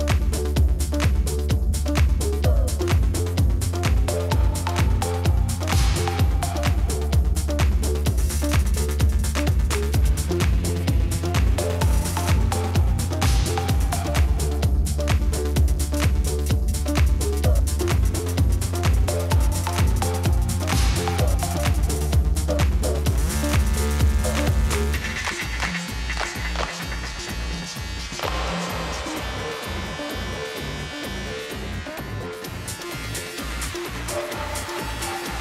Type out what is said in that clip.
(no speech)